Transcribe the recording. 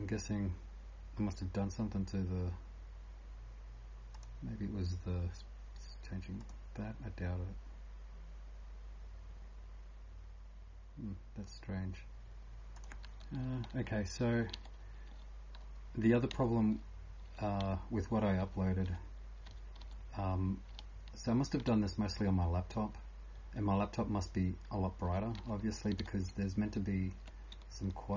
I'm guessing I must have done something to the, maybe it was the changing that, I doubt it. That's strange. Okay, so the other problem with what I uploaded, so I must have done this mostly on my laptop, and my laptop must be a lot brighter, obviously, because there's meant to be some